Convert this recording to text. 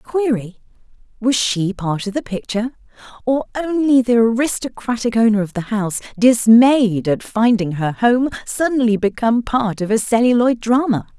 Query: was she part of the picture, or only the aristocratic owner of the house, dismayed at finding her home suddenly become part of a celluloid drama?